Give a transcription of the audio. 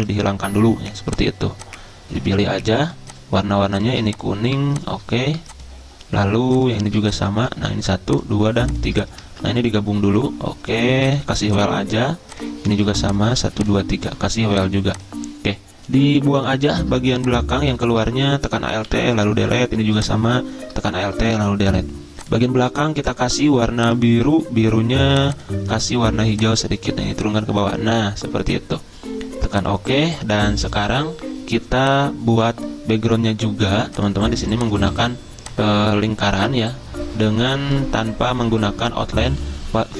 dihilangkan dulu ya, seperti itu. Dipilih aja warna-warnanya, ini kuning, oke. Lalu yang ini juga sama. Nah, ini 1, 2, dan 3. Nah, ini digabung dulu, oke. Kasih well aja. Ini juga sama, 1, 2, 3. Kasih well juga. Oke, dibuang aja bagian belakang yang keluarnya, tekan Alt lalu delete. Ini juga sama, tekan Alt lalu delete. Bagian belakang kita kasih warna biru, birunya kasih warna hijau sedikit. Nah, ini turunkan ke bawah. Nah, seperti itu. Tekan oke, dan sekarang kita buat backgroundnya juga. Teman-teman di sini menggunakan lingkaran ya, dengan tanpa menggunakan outline